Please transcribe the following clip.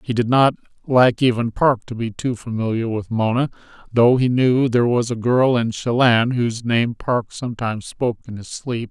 He did not like even Park to be too familiar with Mona, though he knew there was a girl in Chelan whose name Park sometimes spoke in his sleep.